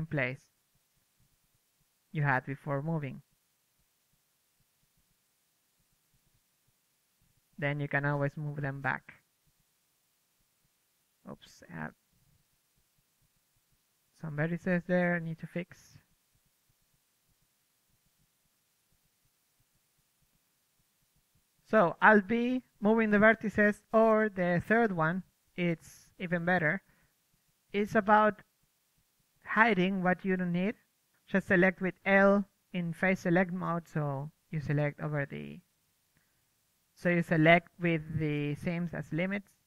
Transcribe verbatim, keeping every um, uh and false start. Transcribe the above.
place you had before moving. Then you can always move them back. Oops, I have some vertices there I need to fix. So I'll be moving the vertices, or the third one, it's even better. It's about hiding what you don't need. Just select with L in face select mode, so you select over the So you select with the seams as limits,